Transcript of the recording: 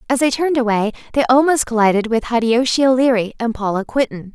As they turned away, they almost collided with Hideyoshi O'Leary and Paula Quinton.